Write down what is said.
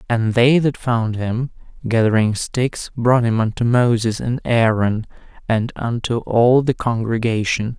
And they that found him, gathering sticks, brought him unto Moses and Aaron, and unto all the congregation,